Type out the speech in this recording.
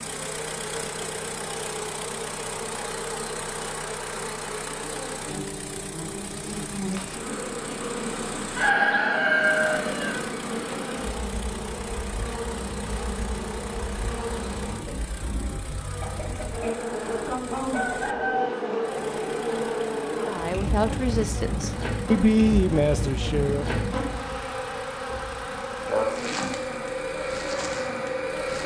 Without resistance. Be Master Sheriff.